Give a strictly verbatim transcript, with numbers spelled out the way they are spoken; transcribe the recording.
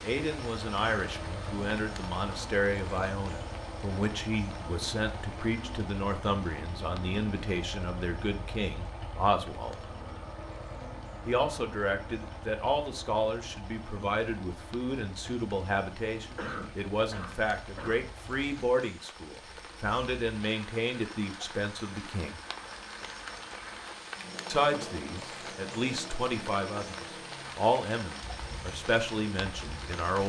Aidan was an Irishman who entered the monastery of Iona, from which he was sent to preach to the Northumbrians on the invitation of their good king, Oswald. He also directed that all the scholars should be provided with food and suitable habitation. It was in fact a great free boarding school, founded and maintained at the expense of the king. Besides these, at least twenty-five others, all eminent, are specially mentioned in our old